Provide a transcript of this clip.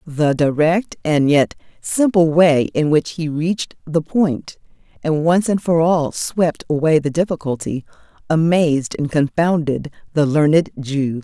the direct and yet simple way in which he reached the point and once and for all swept away the difficulty amazed and confounded the learned Jews.